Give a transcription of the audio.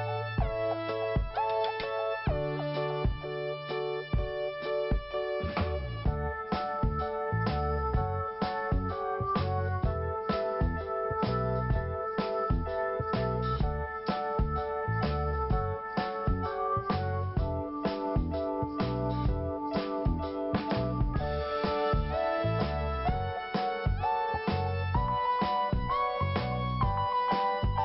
(no speech)